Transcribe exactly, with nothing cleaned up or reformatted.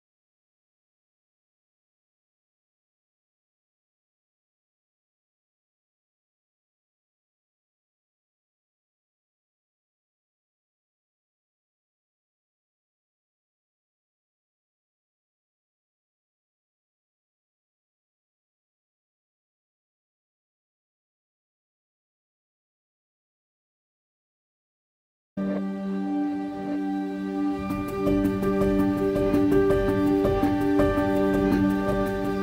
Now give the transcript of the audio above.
(no speech)